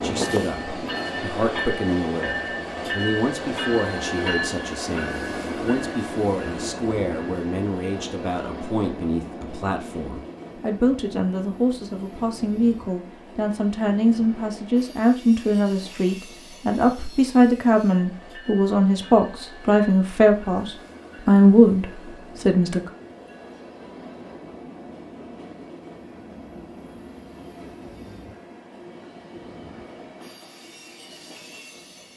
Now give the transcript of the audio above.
She stood up, her heart quickening a little. Only once before had she heard such a saying. Once before in a square where men raged about a point beneath a platform. I bolted under the horses of a passing vehicle, down some turnings and passages, out into another street, and up beside the cabman, who was on his box, driving a fare part. "I am Wood," said Mr.